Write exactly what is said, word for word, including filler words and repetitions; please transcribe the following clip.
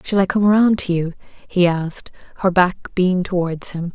"Shall I come round to you?" he asked, her back being towards him.